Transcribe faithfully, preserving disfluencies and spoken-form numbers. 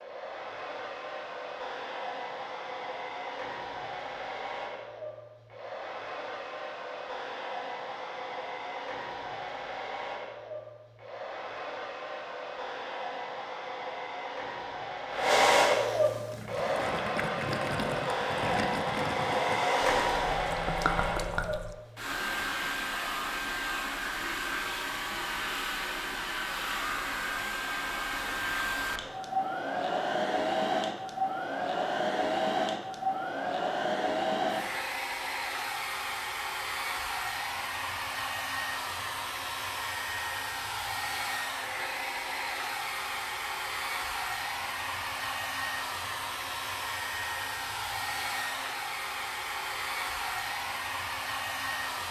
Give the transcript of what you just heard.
(no speech)